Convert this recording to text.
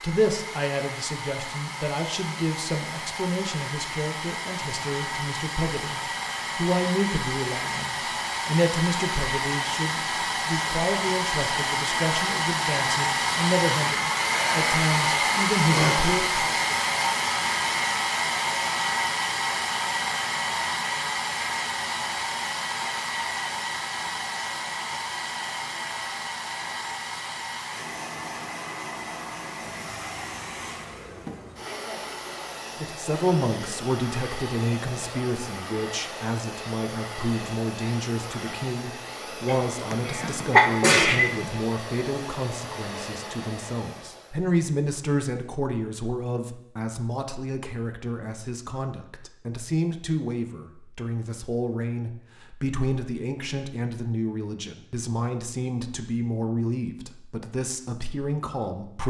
To this I added the suggestion that I should give some explanation of his character and history to Mr. Peggotty, who I knew could be relied on, and that to Mr. Peggotty should be quietly entrusted the discretion of advancing and never hindering, at times even his improved. Several monks were detected in a conspiracy which, as it might have proved more dangerous to the king, was, on its discovery, attended with more fatal consequences to themselves. Henry's ministers and courtiers were of as motley a character as his conduct, and seemed to waver, during this whole reign, between the ancient and the new religion. His mind seemed to be more relieved, but this appearing calm